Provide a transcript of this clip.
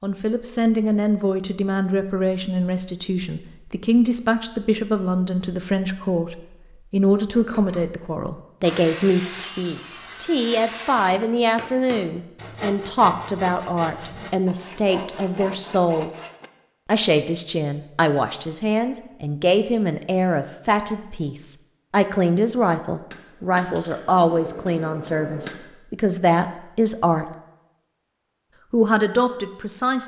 On Philip sending an envoy to demand reparation and restitution, the king dispatched the Bishop of London to the French court in order to accommodate the quarrel. They gave me tea at 5 in the afternoon, and talked about art and the state of their souls. I shaved his chin, I washed his hands, and gave him an air of fatted peace. I cleaned his rifle. Rifles are always clean on service, because that is art. Who had adopted precisely